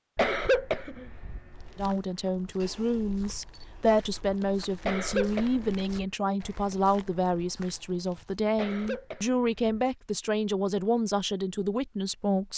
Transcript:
Donald went home to his rooms, there to spend most of the ensuing evening in trying to puzzle out the various mysteries of the day. The jury came back. The stranger was at once ushered into the witness box.